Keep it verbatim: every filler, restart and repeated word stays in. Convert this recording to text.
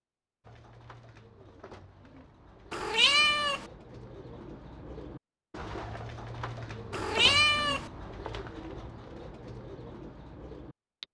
(no speech)